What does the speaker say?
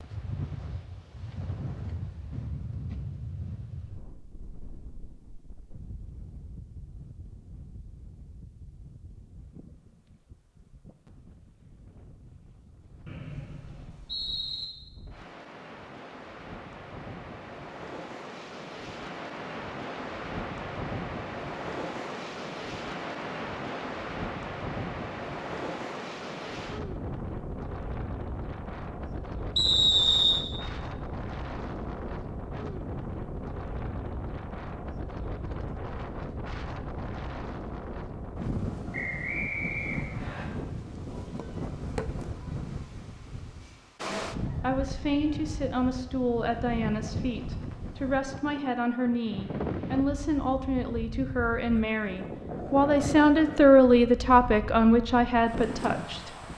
I was fain to sit on a stool at Diana's feet, to rest my head on her knee, and listen alternately to her and Mary, while they sounded thoroughly the topic on which I had but touched.